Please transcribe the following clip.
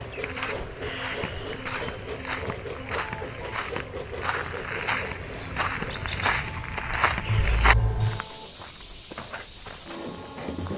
(no speech)